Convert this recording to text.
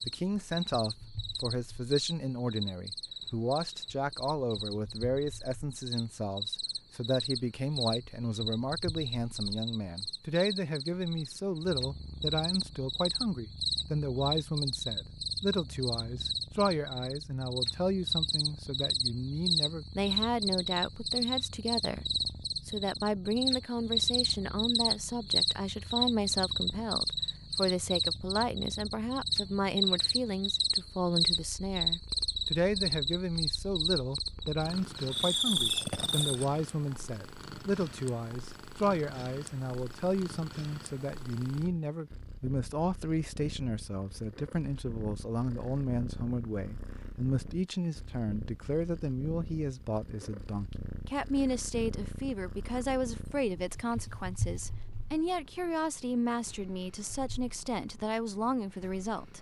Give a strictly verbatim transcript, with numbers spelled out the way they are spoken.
The king sent off for his physician in ordinary, who washed Jack all over with various essences and salves, so that he became white and was a remarkably handsome young man. "Today they have given me so little that I am still quite hungry." Then the wise woman said, "Little Two Eyes, dry your eyes, and I will tell you something so that you need never..." They had no doubt put their heads together, so that by bringing the conversation on that subject I should find myself compelled, for the sake of politeness and perhaps of my inward feelings, to fall into the snare. "Today they have given me so little that I am still quite hungry." Then the wise woman said, "Little Two Eyes, dry your eyes, and I will tell you something so that you need never..." We must all three station ourselves at different intervals along the old man's homeward way, and must each in his turn declare that the mule he has bought is a donkey. Kept me in a state of fever because I was afraid of its consequences, and yet curiosity mastered me to such an extent that I was longing for the result.